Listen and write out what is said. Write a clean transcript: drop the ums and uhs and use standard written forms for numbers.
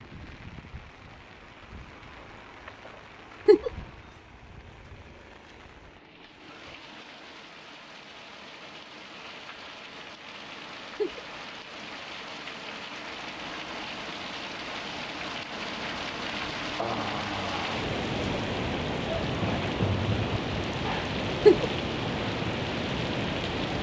(no speech)